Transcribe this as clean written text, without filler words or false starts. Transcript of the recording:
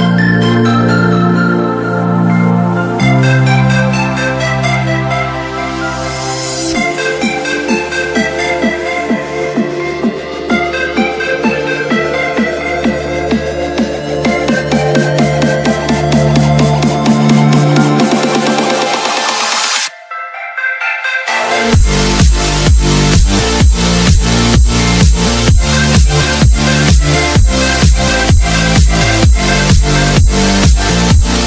(no speech)